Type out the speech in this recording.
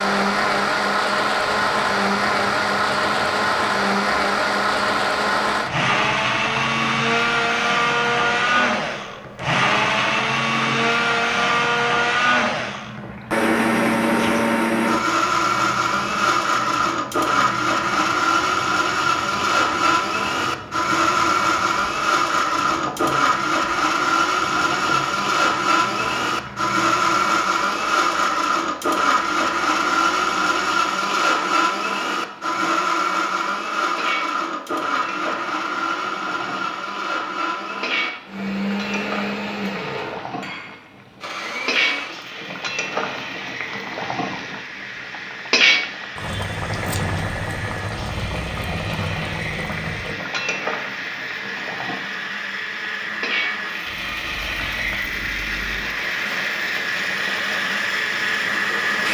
(no speech)